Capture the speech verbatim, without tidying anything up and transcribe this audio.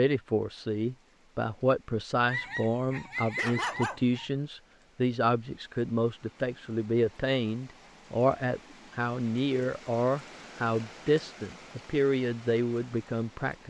Ready foresee by what precise form of institutions these objects could most effectually be attained, or at how near or how distant a period they would become practicable.